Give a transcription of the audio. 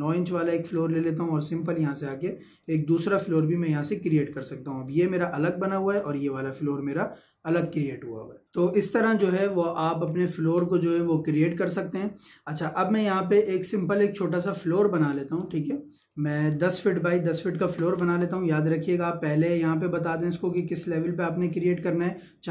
9 inch वाला एक floor ले लेता हूँ और सिंपल यहाँ से आके एक दूसरा फ्लोर भी मैं यहाँ से क्रिएट कर सकता हूँ। अब ये मेरा अलग बना हुआ है और ये वाला फ्लोर मेरा अलग क्रिएट हुआ है। तो इस तरह जो है वो आप अपने फ्लोर को जो है वो क्रिएट कर सकते हैं। अच्छा, अब मैं यहाँ पे एक सिंपल एक छोटा सा फ्लोर बना लेता हूँ। ठीक है, मैं 10 फीट बाई 10 फीट का फ्लोर बना लेता हूँ। याद रखिएगा, आप पहले यहाँ पे बता दें इसको कि किस लेवल पे आपने क्रिएट करना है।